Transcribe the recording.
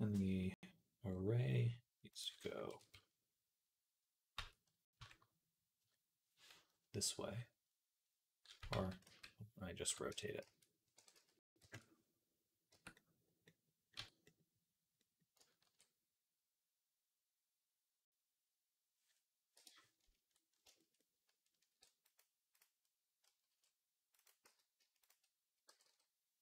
and the array needs to go this way, or I just rotate it.